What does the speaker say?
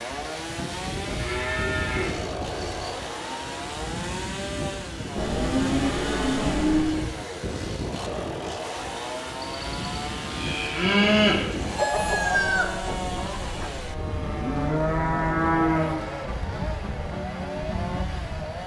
(no speech)